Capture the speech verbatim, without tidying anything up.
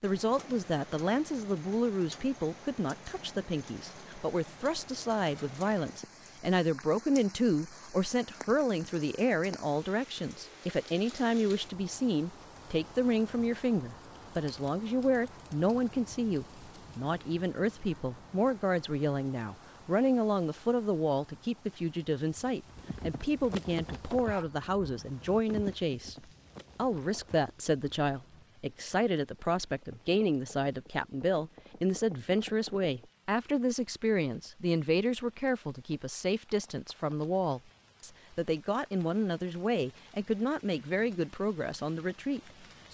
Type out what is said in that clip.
The result was that the lances of the Boolooroo's people could not touch the Pinkies, but were thrust aside with violence and either broken in two or sent hurtling through the air in all directions. If at any time you wish to be seen, take the ring from your finger, but as long as you wear it no one can see you, not even Earth people." More guards were yelling now, running along the foot of the wall to keep the fugitive in sight, and people began to pour out of the houses and join in the chase. "I'll risk that," said the child, excited at the prospect of gaining the side of Cap'n Bill in this adventurous way. After this experience the invaders were careful to keep a safe distance from the wall, that they got in one another's way and could not make very good progress on the retreat.